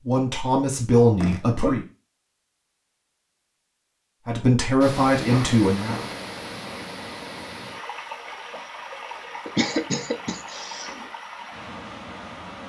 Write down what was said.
One Thomas Bilney, a priest, had been terrified into an house.